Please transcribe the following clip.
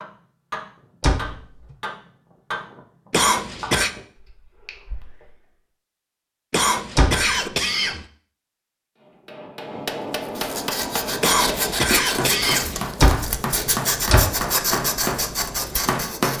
(no speech)